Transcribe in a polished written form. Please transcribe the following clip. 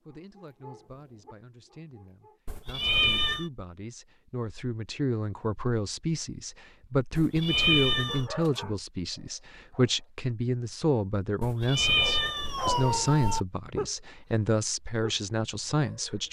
For the intellect knows bodies by understanding them, not through bodies, nor through material and corporeal species, but through immaterial and intelligible species, which can be in the soul by their own essence. There is no science of bodies, and thus perishes natural science, which